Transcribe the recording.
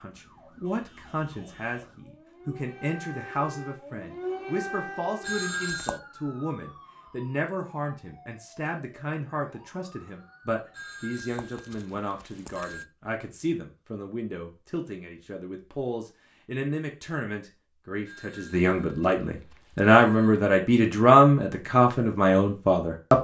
What conscience has he who can enter the house of a friend, whisper falsehood and insult to a woman that never harmed him, and stab the kind heart that trusted him? But these young gentlemen went off to the garden. I could see them from the window tilting at each other with poles in a mimic tournament. Grief touches the young but lightly, and I remember that I beat a drum at the coffin of my own father.